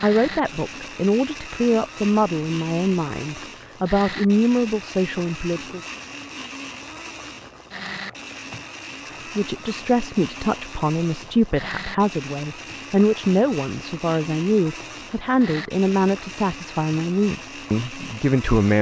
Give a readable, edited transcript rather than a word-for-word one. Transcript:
I wrote that book in order to clear up the muddle in my own mind about innumerable social and political which it distressed me to touch upon in a stupid, haphazard way, and which no one, so far as I knew, had handled in a manner to satisfy my needs. Given to a man